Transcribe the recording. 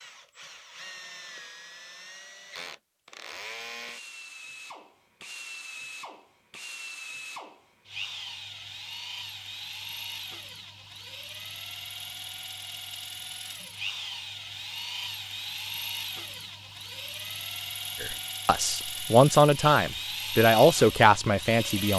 Once on a time, did I also cast my fancy beyond